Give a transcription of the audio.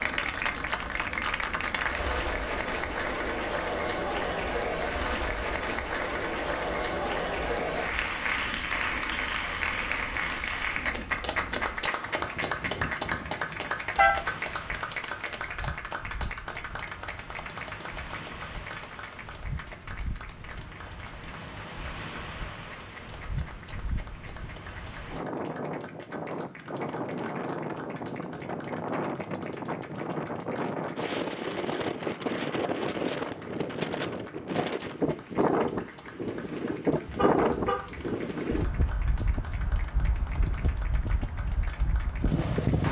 (no speech)